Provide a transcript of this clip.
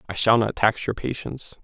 I shall not tax your patience.